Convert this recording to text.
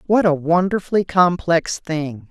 What a wonderfully complex thing.